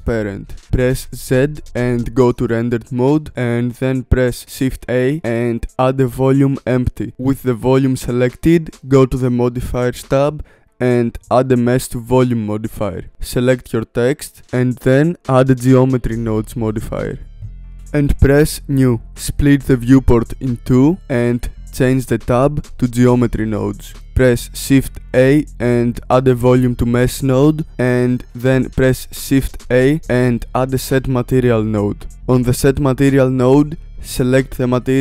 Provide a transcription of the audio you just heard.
parent. Press Z and go to rendered mode, and then press Shift A and add the volume empty. With the volume selected, go to the modifiers tab and add a mesh to volume modifier. Select your text and then add a geometry nodes modifier. And press new. Split the viewport in two and change the tab to geometry nodes. Press Shift A and add a volume to mesh node, and then press Shift A and add a set material node. On the set material node, select the material